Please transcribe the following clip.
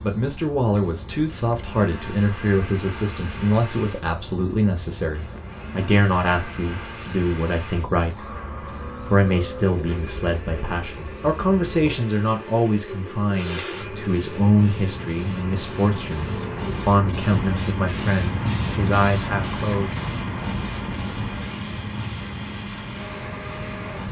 But Mr. Waller was too soft-hearted to interfere with his assistance unless it was absolutely necessary. I dare not ask you to do what I think right, for I may still be misled by passion. Our conversations are not always confined to his own history and misfortunes. The fond countenance of my friend, his eyes half closed,